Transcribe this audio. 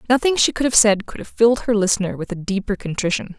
Nothing she could have said could have filled her listener with a deeper contrition.